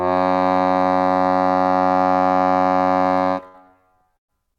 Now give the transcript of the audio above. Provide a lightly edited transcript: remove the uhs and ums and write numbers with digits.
(no speech)